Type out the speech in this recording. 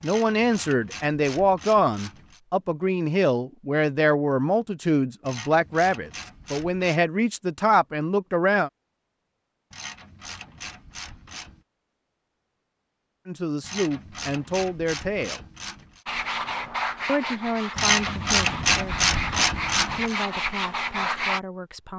No one answered, and they walked on, up a green hill, where there were multitudes of black rabbits. But when they had reached the top and looked around to the sloop and told their tale. George and Helen climbed the hill, coming by the path past Waterworks Pond.